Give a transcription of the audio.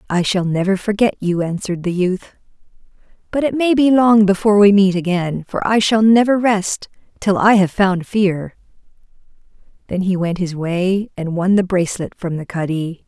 "I shall never forget you," answered the youth. "But it may be long before we meet again, for I shall never rest till I have found fear." Then he went his way and won the bracelet from the Kadi.